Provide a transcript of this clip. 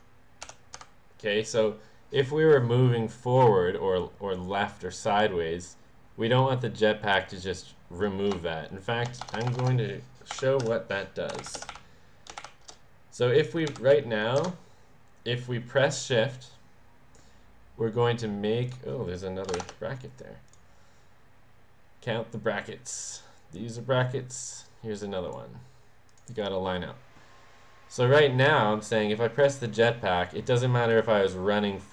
Okay, so if we were moving forward or left or sideways, we don't want the jetpack to just remove that. In fact, I'm going to show what that does. So if we, right now, if we press shift, we're going to make, oh, there's another bracket there. Count the brackets. These are brackets. Here's another one. You gotta line up. So right now I'm saying if I press the jetpack, it doesn't matter if I was running